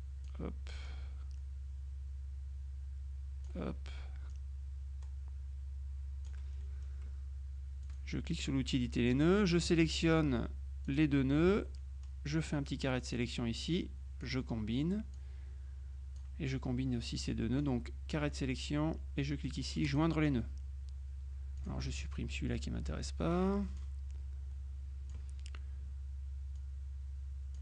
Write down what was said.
Hop. Hop. Je clique sur l'outil éditer les nœuds, je sélectionne les 2 nœuds, je fais un petit carré de sélection ici, je combine, et je combine aussi ces 2 nœuds, donc carré de sélection, et je clique ici, joindre les nœuds. Alors je supprime celui-là qui ne m'intéresse pas.